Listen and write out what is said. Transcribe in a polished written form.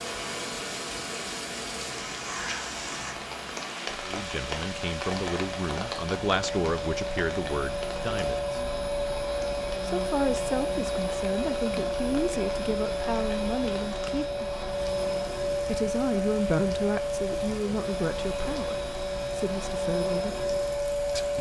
The gentleman came from the little room, on the glass door of which appeared the word diamonds. So far as self is concerned, I think it would be easier to give up power and money than to keep them. It is I who am bound to act so that you will not regret your power, said Mr. Fairweather.